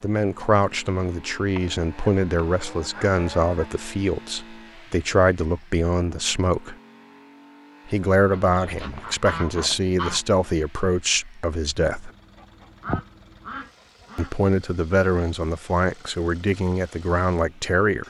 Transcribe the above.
The men crouched among the trees and pointed their restless guns out at the fields. They tried to look beyond the smoke. He glared about him, expecting to see the stealthy approach of his death. He pointed to the veterans on the flanks who were digging at the ground like terriers.